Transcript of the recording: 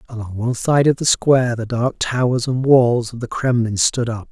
Along one side of the square, the dark towers and walls of the Kremlin stood up,